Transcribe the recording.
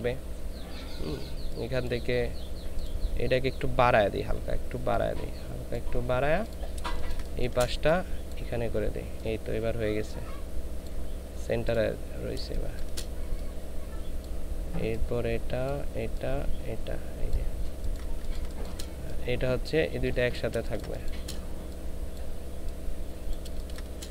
এখান থেকে এটাকে একটু বাড়ায় দিই, হালকা একটু বাড়ায় দিই, হালকা একটু বাড়ায়া এই পাশটা এখানে করে দিই। এই তো এবার হয়ে গেছে, সেন্টারে রয়েছে এবার। এরপর এটা এটা এটা এই যে এটা হচ্ছে এই দুইটা একসাথে থাকবে।